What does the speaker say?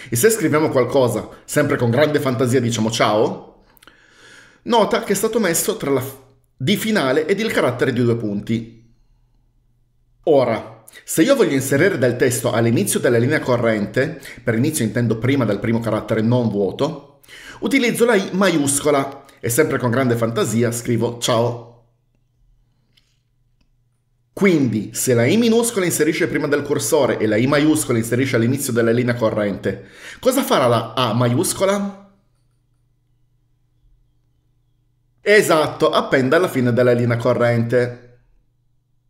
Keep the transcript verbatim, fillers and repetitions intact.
E se scriviamo qualcosa, sempre con grande fantasia, diciamo ciao, nota che è stato messo tra la D finale ed il carattere di due punti. Ora, se io voglio inserire del testo all'inizio della linea corrente, per inizio intendo prima del primo carattere non vuoto, utilizzo la I maiuscola e sempre con grande fantasia scrivo ciao. Quindi, se la I minuscola inserisce prima del cursore e la I maiuscola inserisce all'inizio della linea corrente, cosa farà la A maiuscola? Esatto, appenda alla fine della linea corrente.